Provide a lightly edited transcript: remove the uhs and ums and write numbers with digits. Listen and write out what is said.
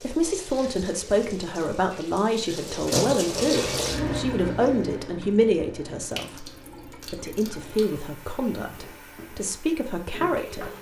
If Mrs. Thornton had spoken to her about the lie she had told, well and good, she would have owned it and humiliated herself. But to interfere with her conduct, to speak of her character,